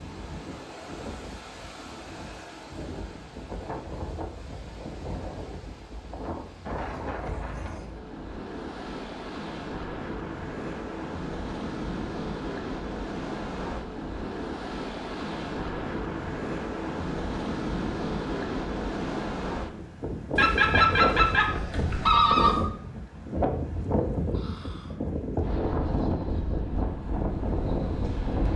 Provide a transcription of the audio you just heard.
(no speech)